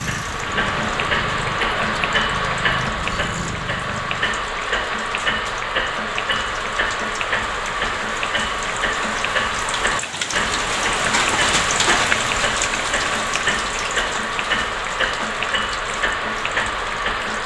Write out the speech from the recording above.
(no speech)